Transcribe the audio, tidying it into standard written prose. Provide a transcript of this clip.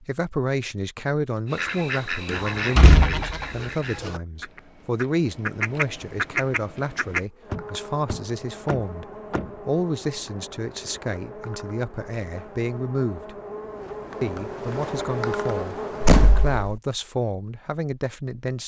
Evaporation is carried on much more rapidly when the wind blows than at other times, for the reason that the moisture is carried off laterally as fast as it is formed, all resistance to its escape into the upper air being removed. From what has gone before, the cloud thus formed having a definite density